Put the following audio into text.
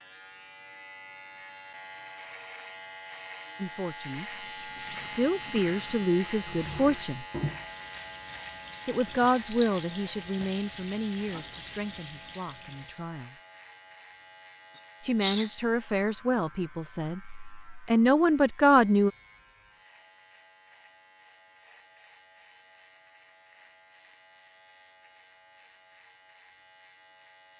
Unfortunate, still fears to lose his good fortune. It was God's will that he should remain for many years to strengthen his flock in the trial. She managed her affairs well, people said, and no one but God knew.